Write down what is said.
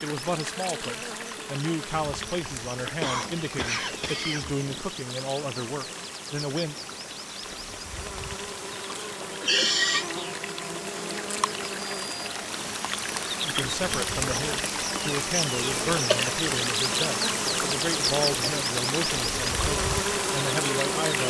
It was but a small plate. A new callous places on her hands indicated that she was doing the cooking and all other work. Then a wind... became separate from the head, till a candle was burning on the table of his bed. The great bald head lay motionless on the table, and the heavy white eyebrows